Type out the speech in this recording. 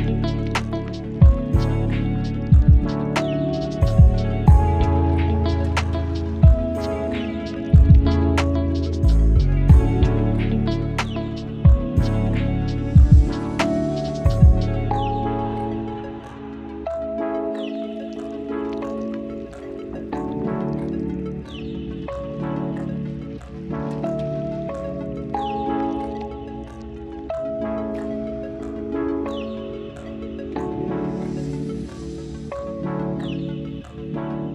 (no speech)